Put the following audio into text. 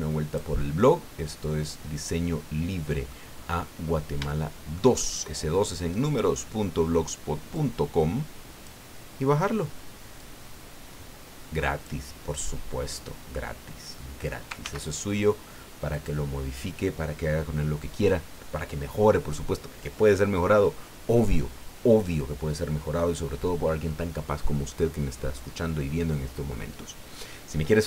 una vuelta por el blog. Esto es Diseño Libre a Guatemala 2. Ese 2 es en números.blogspot.com y bajarlo. Gratis, por supuesto, gratis. Eso es suyo para que lo modifique, para que haga con él lo que quiera, para que mejore, por supuesto, que puede ser mejorado, obvio que puede ser mejorado, y sobre todo por alguien tan capaz como usted que me está escuchando y viendo en estos momentos. Si me quieres